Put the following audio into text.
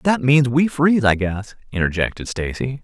That means we freeze, I guess, interjected Stacy.